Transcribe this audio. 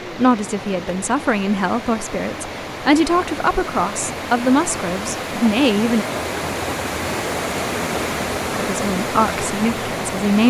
not as if he had been suffering in health or spirits, and he talked of Uppercross, of the Musgroves, nay, even of his own arch significance as he named